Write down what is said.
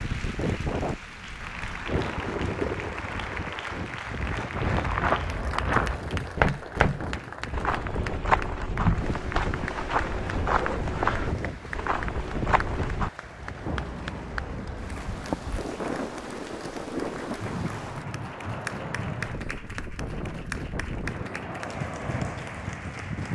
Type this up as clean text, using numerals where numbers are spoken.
(no speech)